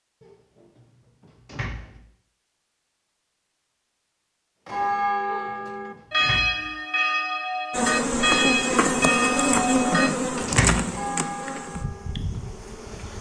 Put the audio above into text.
(no speech)